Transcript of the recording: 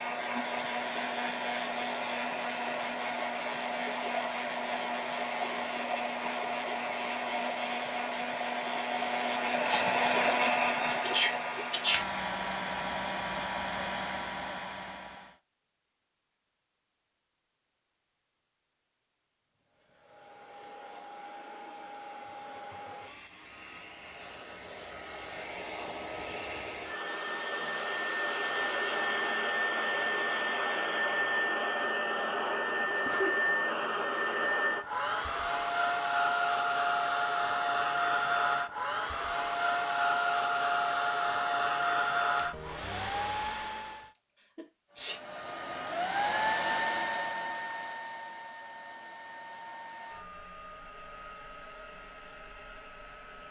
(no speech)